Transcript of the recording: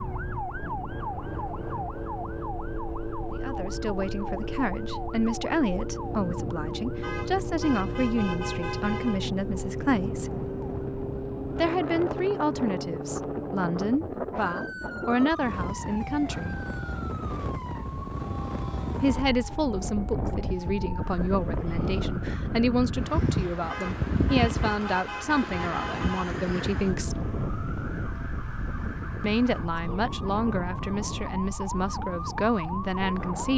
The others still waiting for the carriage, and Mr. Elliot, always obliging, just setting off for Union Street on commission of Mrs. Clay's. There had been 3 alternatives: London, Bath, or another house in the country. His head is full of some books that he is reading upon your recommendation, and he wants to talk to you about them. He has found out something or other in one of them which he thinks. Remained at Lyme much longer after Mr. and Mrs. Musgrove's going than Anne conceived.